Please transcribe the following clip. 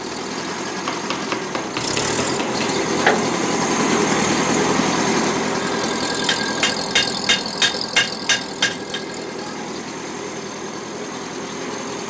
(no speech)